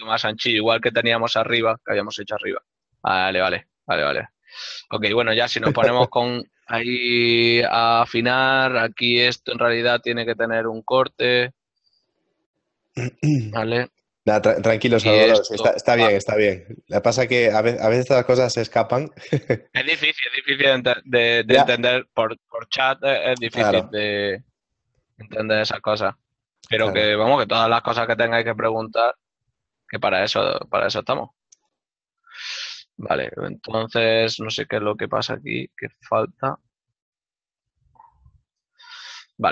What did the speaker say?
más anchillo, igual que teníamos arriba, que habíamos hecho arriba. Vale. Ok, bueno, ya si nos ponemos con ahí a afinar, aquí esto en realidad tiene que tener un corte. Vale. Tranquilo, Salvador, está bien, está bien. Lo que pasa es que a veces estas cosas se escapan. Es difícil de entender por chat, es difícil de entender esas cosas. Pero que, vamos, que todas las cosas que tengáis que preguntar, que para eso estamos. Vale, entonces no sé qué es lo que pasa aquí, qué falta.